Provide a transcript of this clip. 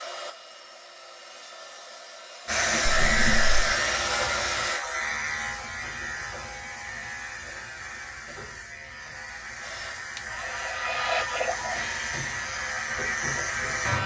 (no speech)